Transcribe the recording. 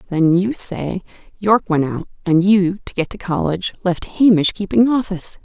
Then you say York went out, and you, to get to college, left Hamish keeping office.